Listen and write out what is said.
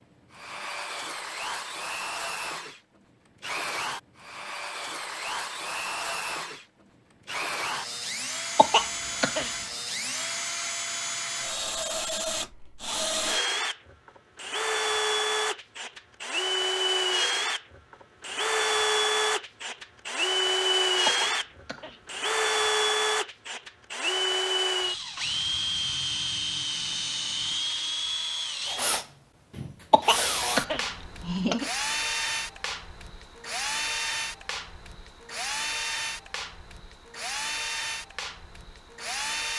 (no speech)